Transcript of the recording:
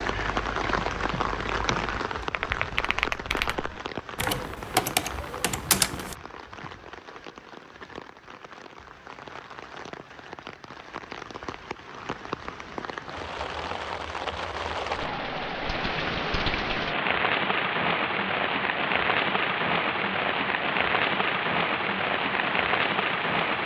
(no speech)